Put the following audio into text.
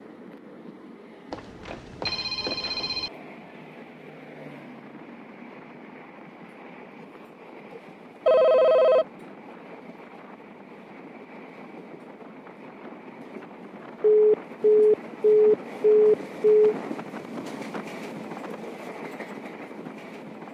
(no speech)